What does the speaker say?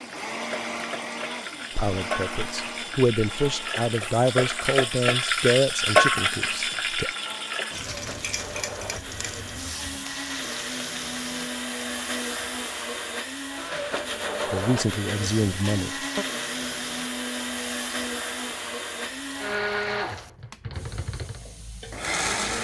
Pilot culprits who had been fished out of divers, coal bins, garrets, and chicken coops. For recently exhumed money.